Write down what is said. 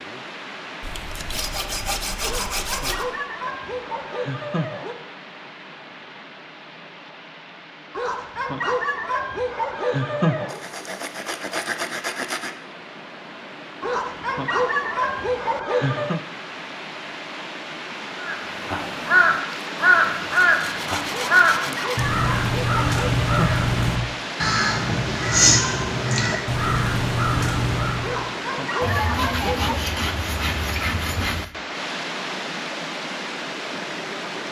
(no speech)